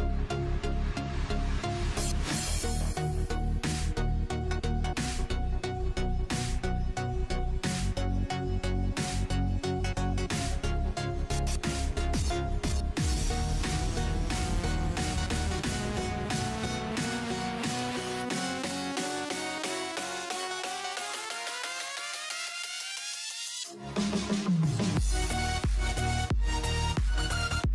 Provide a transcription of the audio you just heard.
(no speech)